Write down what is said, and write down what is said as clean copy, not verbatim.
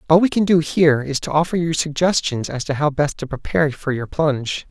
All we can do here is to offer you suggestions as to how best to prepare for your plunge.